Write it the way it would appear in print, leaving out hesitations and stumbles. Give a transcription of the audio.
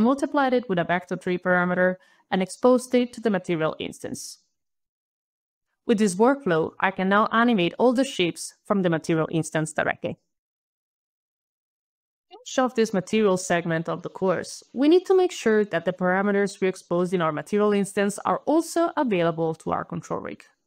multiplied it with a vector3 parameter, and exposed it to the material instance. With this workflow, I can now animate all the shapes from the material instance directly. To finish off this material segment of the course, we need to make sure that the parameters we exposed in our material instance are also available to our control rig.